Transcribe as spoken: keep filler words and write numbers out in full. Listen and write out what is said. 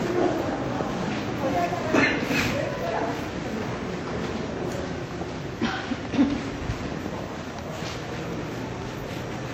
(no speech)